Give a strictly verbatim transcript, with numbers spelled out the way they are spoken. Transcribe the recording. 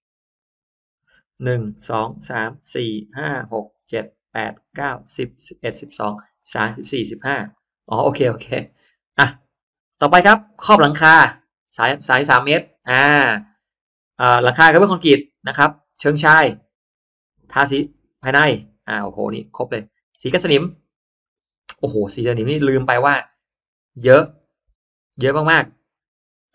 หนึ่ง สอง สาม สี่ ห้า หก เจ็ด แปด เก้า สิบ สิบเอ็ด สิบสอง สาม สิบสี่ สิบห้าอ๋อโอเคโอเคอ่ะต่อไปครับครอบหลังคาสายสายสามเมตรอ่าอ่าหลังคากระเบื้องคอนกรีตนะครับเชิงชายทาสีภายในอ่าโอ้โหนี่ครบเลยสีกันสนิมโอ้โหสีกันสนิมนี่ลืมไปว่าเยอะเยอะมากๆ